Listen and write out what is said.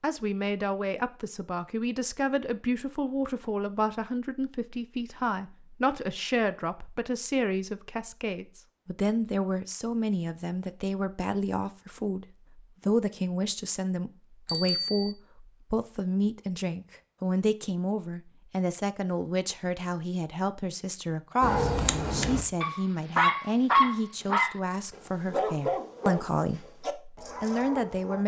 As we made our way up the Sabaki we discovered a beautiful waterfall about 150 feet high, not a sheer drop, but a series of cascades. But then there were so many of them that they were badly off for food, though the king wished to send them away full both of meat and drink. But when they came over, and the second old witch heard how he had helped her sister across, she said he might have anything he chose to ask for her fare. Melancholy, and learned that they were